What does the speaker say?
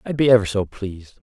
I'd be ever so pleased.